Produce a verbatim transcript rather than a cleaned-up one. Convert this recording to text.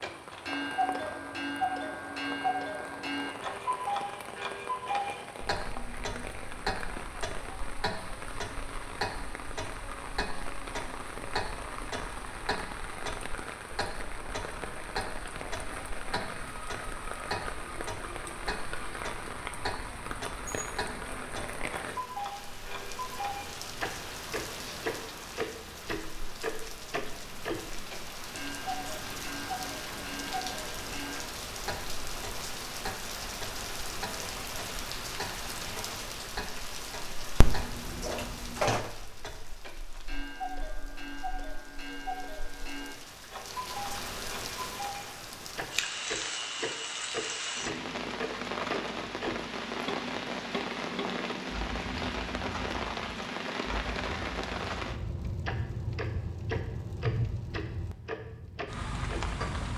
(no speech)